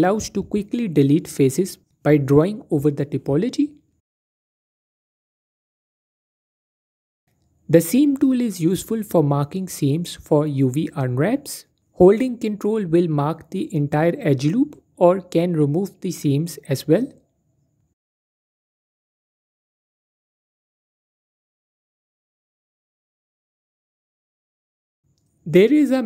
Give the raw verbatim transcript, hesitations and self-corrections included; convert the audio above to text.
allows to quickly delete faces by drawing over the typology. The seam tool is useful for marking seams for U V unwraps. Holding Control will mark the entire edge loop or can remove the seams as well. There is a